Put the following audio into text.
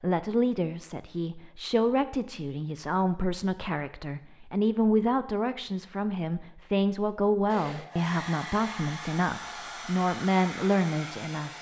"Let a leader," said he, "show rectitude in his own personal character, and even without directions from him things will go well. They have not documents enough, nor men learned enough.